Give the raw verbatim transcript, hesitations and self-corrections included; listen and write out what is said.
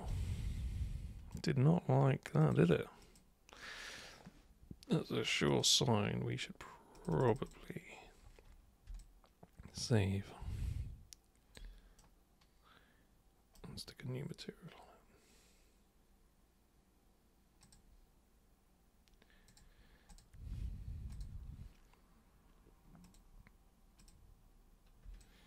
Did not like that, did it? That's a sure sign we should probably save. And stick a new material.